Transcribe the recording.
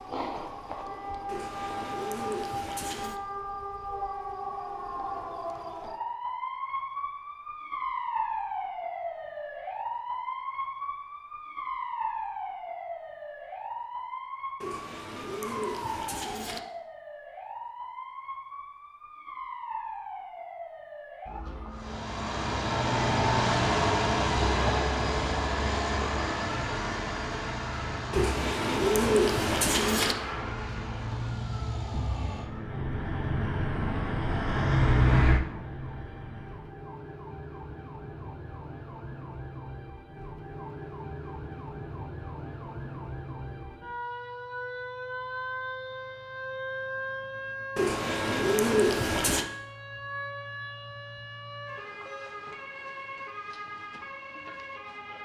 (no speech)